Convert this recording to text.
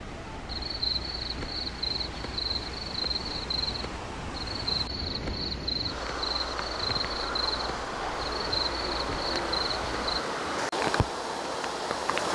(no speech)